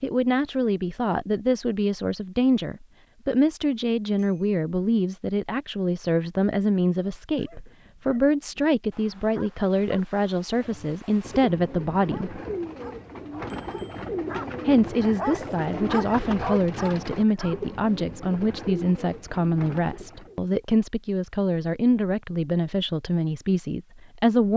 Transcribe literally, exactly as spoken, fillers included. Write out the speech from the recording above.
It would naturally be thought that this would be a source of danger, but Mister J. Jenner Weir believes that it actually serves them as a means of escape, for birds strike at these brightly colored and fragile surfaces instead of at the body. Hence, it is this side, which is often colored so as to imitate the objects on which these insects commonly rest, that conspicuous colors are indirectly beneficial to many species, as a